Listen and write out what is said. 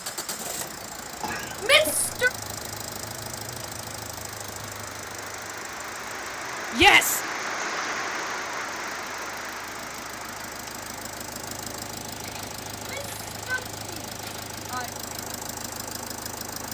Mr. Yes!